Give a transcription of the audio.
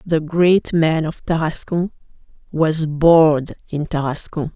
The great man of Tarascon was born in Tarascon.